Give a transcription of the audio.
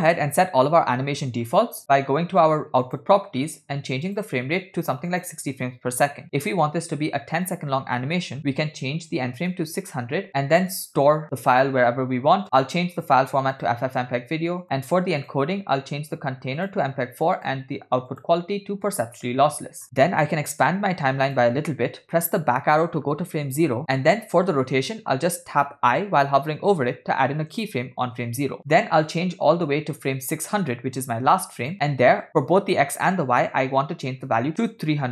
ahead and set all of our animation defaults by going to our output properties and changing the frame rate to something like 60 frames per second. If we want this to be a 10-second long animation, we can change the end frame to 600 and then store the file wherever we want. I'll change the file format to FFmpeg video, and for the encoding, I'll change the container to MPEG-4 and the output quality to perceptually lossless. Then I can expand my timeline by a little bit, press the back arrow to go to frame 0, and then for the rotation, I'll just tap I while hovering over it to add in a keyframe on frame 0. Then I'll change all the way to frame 600, which is my last frame, and there, for both the X and the Y, I want to change the value to 300.